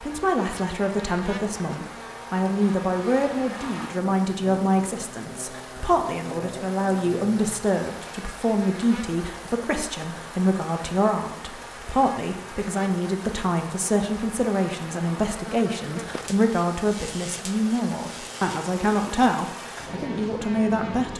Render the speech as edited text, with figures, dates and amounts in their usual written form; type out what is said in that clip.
Since my last letter of the 10th of this month, I have neither by word nor deed reminded you of my existence, partly in order to allow you undisturbed to perform the duty of a Christian in regard to your aunt, partly because I needed the time for certain considerations and investigations in regard to a business you know of. As I cannot tell, I think you ought to know that better.